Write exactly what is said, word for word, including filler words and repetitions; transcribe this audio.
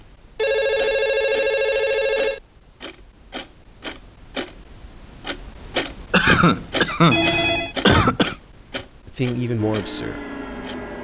Thing even more absurd.